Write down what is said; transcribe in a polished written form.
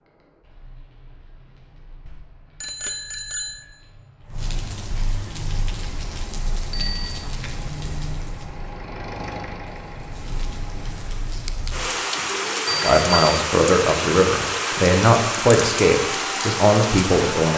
5 miles further up the river, they had not quite escaped, with all the people going